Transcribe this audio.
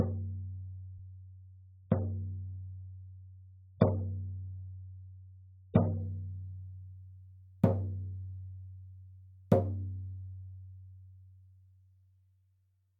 (no speech)